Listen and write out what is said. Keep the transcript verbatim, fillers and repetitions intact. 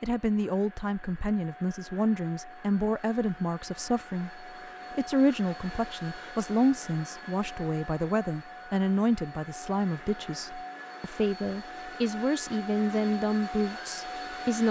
It had been the old-time companion of Missus Wanderings and bore evident marks of suffering. Its original complexion was long since washed away by the weather and anointed by the slime of ditches. A fable is worse even than dumb brutes, is not